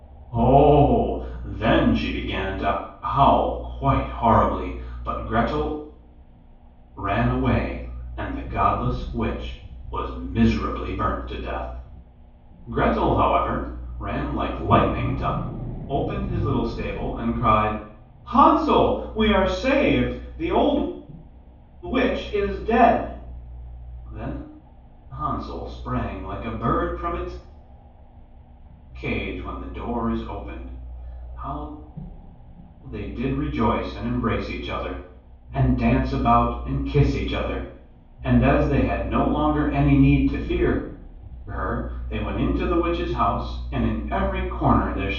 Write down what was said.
Oh, then she began to howl quite horribly, but Gretel ran away, and the godless witch was miserably burnt to death. Gretel, however, ran like lightning to open his little stable and cried, "Hansel, we are saved! The old witch is dead!" Then Hansel sprang like a bird from its cage when the door is opened. How they did rejoice and embrace each other, and dance about and kiss each other. And as they had no longer any need to fear her, they went into the witch's house, and in every corner there